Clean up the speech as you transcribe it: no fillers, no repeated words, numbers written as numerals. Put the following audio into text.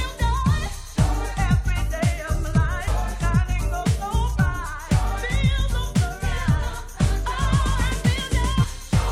(no speech)